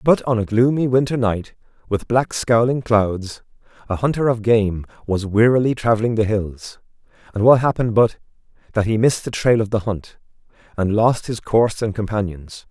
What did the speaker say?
But on a gloomy winter night, with black scowling clouds, a hunter of game was wearily travelling the hills, and what happened but that he missed the trail of the hunt, and lost his course and companions,